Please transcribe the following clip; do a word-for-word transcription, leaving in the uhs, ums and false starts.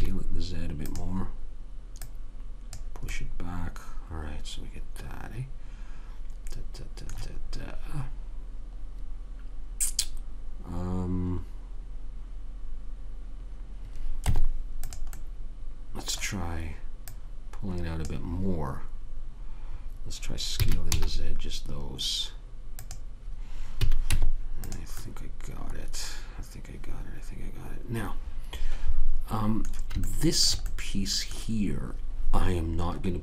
delete the Z a bit more. Push it back. All right, so we get that. Eh? Da, da, da, da, da. Um, let's try pulling it out a bit more. Let's try scaling the Z, just those. I think I got it. I think I got it. I think I got it. Now, um, this piece here, I am not going to